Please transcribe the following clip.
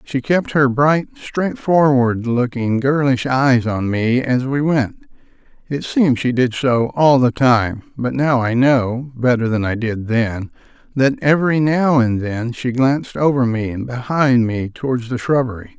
She kept her bright, straightforward-looking, girlish eyes on me as we went. It seemed she did so all the time, but now I know, better than I did then, that every now and then she glanced over me and behind me towards the shrubbery.